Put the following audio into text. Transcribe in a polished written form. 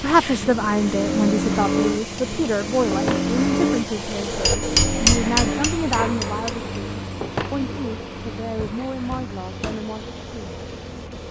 Perhaps I should have ironed it," Wendy said thoughtfully, but Peter, boylike, was indifferent to his hair's state, and he was now jumping about in the wildest glee. Point is, that there was more in Marshall than in what was true.